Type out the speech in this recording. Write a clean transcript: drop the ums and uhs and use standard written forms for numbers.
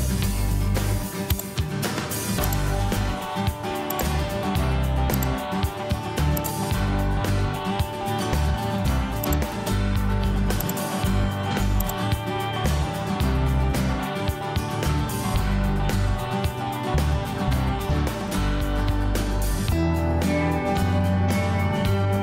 (no speech)